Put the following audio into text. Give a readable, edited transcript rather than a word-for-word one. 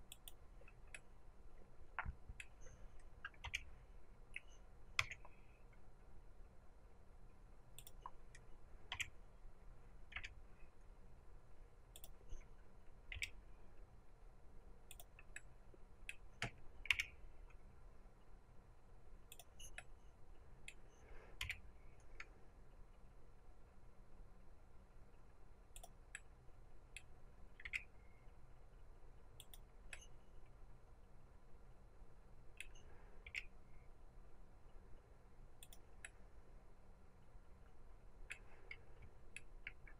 (no speech)